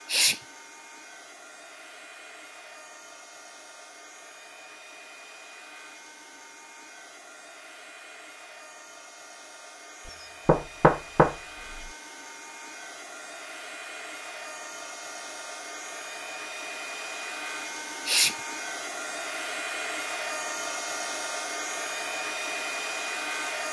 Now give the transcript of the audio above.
(no speech)